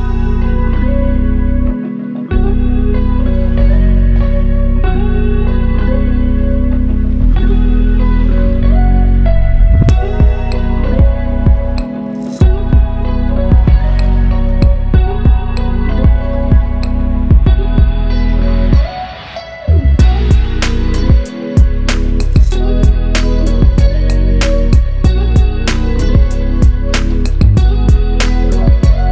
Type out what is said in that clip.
(no speech)